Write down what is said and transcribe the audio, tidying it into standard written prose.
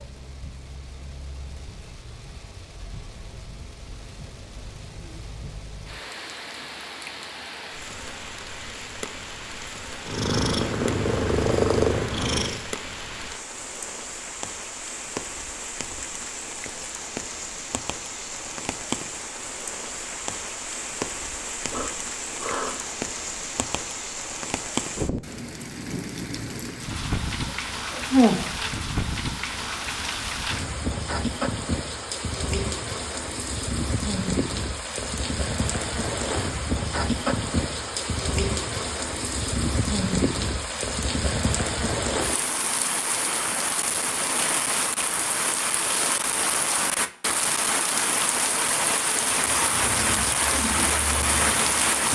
(no speech)